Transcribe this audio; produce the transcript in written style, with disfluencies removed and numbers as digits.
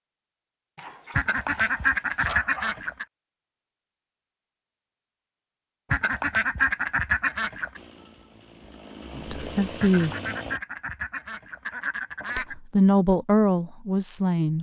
as he. The noble Earl was slain.